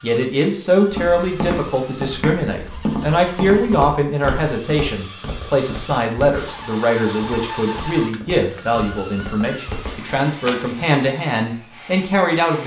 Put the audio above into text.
Yet it is so terribly difficult to discriminate, and I fear we often, in our hesitation, place aside letters, the writers of which could really give valuable information. Transferred from hand to hand and carried out of